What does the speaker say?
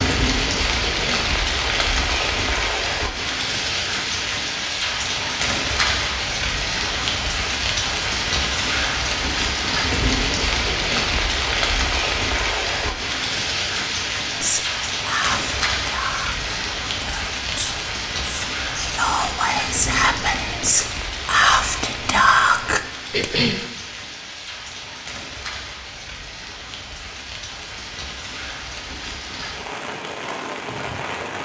Always happens after dark.